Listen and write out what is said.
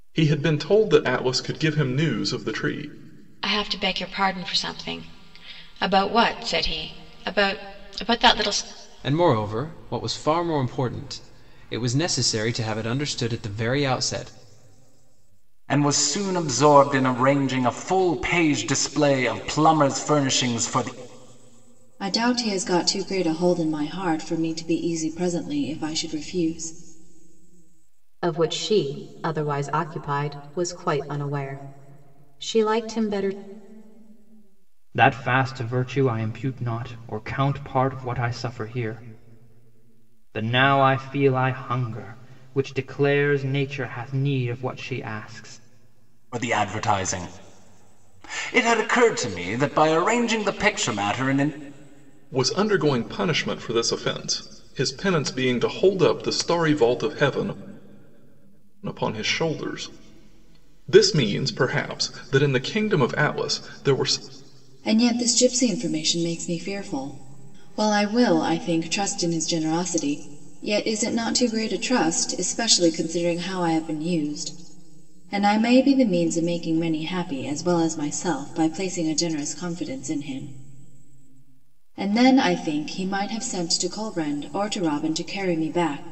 He had been told that Atlas could give him news of the tree. "I have to beg your pardon for something." "About what?" said he. About that little..." And moreover, what was far more important, it was necessary to have it understood at the very outset, and was soon absorbed in arranging a full-page display of plumber's furnishings for the... I doubt he has got too great a hold in my heart for me to be easy presently if I should refuse. Of which she, otherwise occupied, was quite unaware. She liked him better. That fast to virtue I impute not, or count part of what I suffer here. But now I feel I hunger, which declares nature hath need of what she asks. For the advertising. It had occurred to me that by arranging the picture matter in... was undergoing punishment for this offense, his penance being to hold up the starry vault of heaven upon his shoulders. This means, perhaps, that in the kingdom of Atlas there were... And yet this gypsy information makes me fearful. Well, I will, I think, trust in his generosity. Yet is it not too great a trust, especially considering how I have been used? And I may be the means of making many happy, as well as myself, by placing a generous confidence in him. And then, I think, he might have sent to Colbrand or to Robin to carry me back,